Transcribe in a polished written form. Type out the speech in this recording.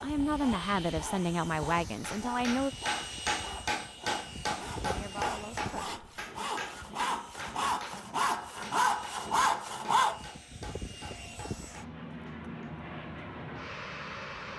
I am not in the habit of sending out my wagons until I know...